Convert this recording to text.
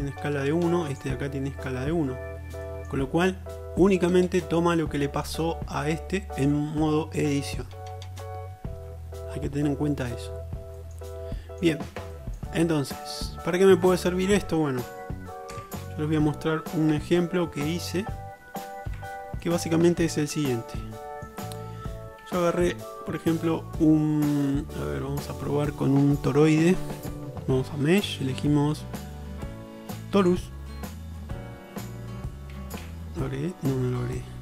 tiene escala de 1, este de acá tiene escala de 1. Con lo cual únicamente toma lo que le pasó a este en modo edición. Hay que tener en cuenta eso. Bien, entonces, ¿para qué me puede servir esto? Bueno, yo les voy a mostrar un ejemplo que hice, que básicamente es el siguiente. Yo agarré, por ejemplo, vamos a probar con un toroide. Vamos a Mesh, elegimos Torus. ¿Logré? No, no logré.